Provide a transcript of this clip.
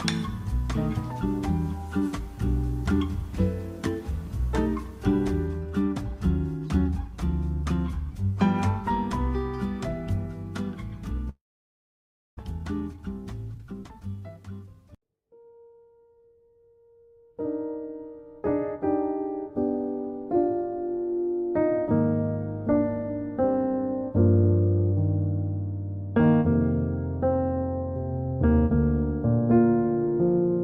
(no speech)